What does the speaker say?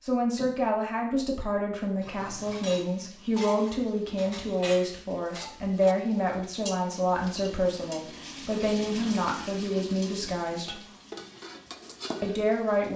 So when Sir Galahad was departed from the Castle of Maidens, he rode till he came to a waste forest, and there he met with Sir Launcelot and Sir Percivale, but they knew him not, for he was new disguised. I dare right